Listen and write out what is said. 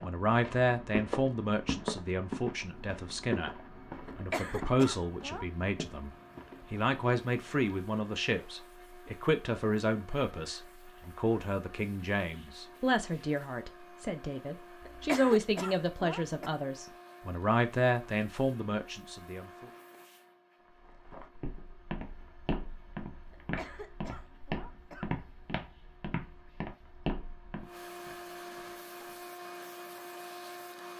When arrived there, they informed the merchants of the unfortunate death of Skinner, and of the proposal which had been made to them. He likewise made free with one of the ships, equipped her for his own purpose, and called her the King James. "Bless her dear heart," said David. "She's always thinking of the pleasures of others." When arrived there, they informed the merchants of the unfortunate...